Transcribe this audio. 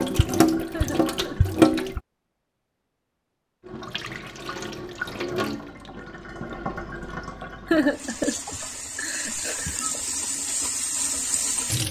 (no speech)